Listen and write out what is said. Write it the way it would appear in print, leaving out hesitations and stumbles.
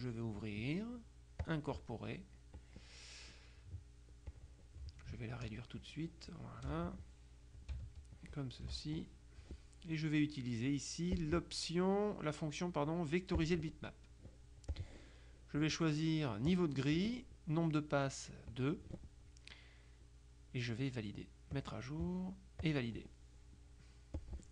Je vais ouvrir, incorporer. Je vais la réduire tout de suite, voilà, comme ceci. Et je vais utiliser ici la fonction vectoriser le bitmap. Je vais choisir niveau de grille, nombre de passes 2. Et je vais valider, mettre à jour et valider.